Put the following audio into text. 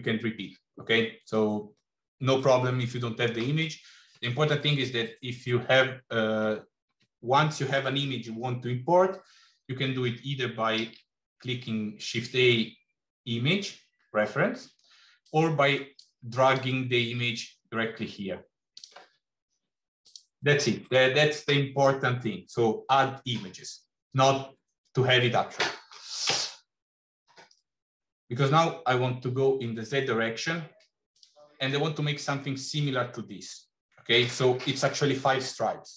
can repeat, okay? So no problem if you don't have the image. The important thing is that if you have, once you have an image you want to import, you can do it either by clicking Shift-A image reference or by dragging the image directly here. That's it. That's the important thing. So add images, not to have it actually. Because now I want to go in the Z direction and I want to make something similar to this. Okay, so it's actually 5 stripes.